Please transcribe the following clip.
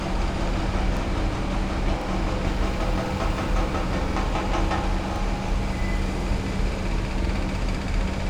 (no speech)